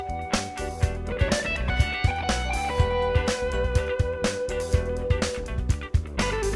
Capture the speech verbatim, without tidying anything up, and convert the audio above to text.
(no speech)